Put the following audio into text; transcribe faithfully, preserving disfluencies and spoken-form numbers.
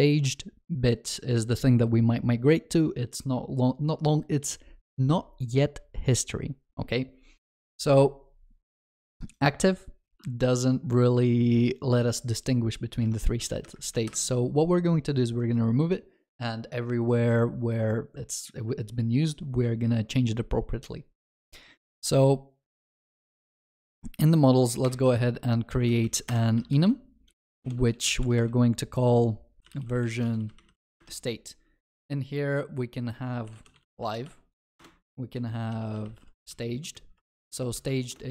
Aged bits is the thing that we might migrate to. It's not long, not long, it's not yet history, okay? So active doesn't really let us distinguish between the three state, states. So what we're going to do is we're going to remove it, and everywhere where it's it's been used, we're going to change it appropriately. So in the models, let's go ahead and create an enum, which we're going to call version state. In here, we can have live, we can have staged. So staged